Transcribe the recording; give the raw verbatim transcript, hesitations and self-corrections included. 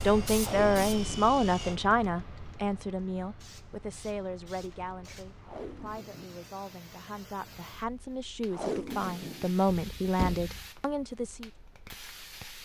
Don't think there are any small enough in China, answered Emil, with a sailor's ready gallantry, privately resolving to hunt up the handsomest shoes he could find the moment he landed. Hung into the seat.